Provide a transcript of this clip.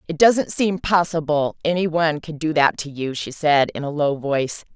"It doesn't seem possible anyone could do that to you," she said in a low voice.